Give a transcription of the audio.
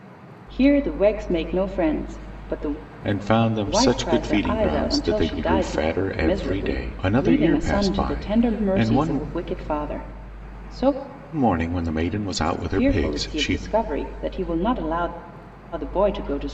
Here the Wegs make no friends, but the and found them such good feeding grounds that they grew fatter every day. Another year passed by, and one wicked father. So morning, when the maiden was out with her pigs, she discovery that he will not allow the boy to go to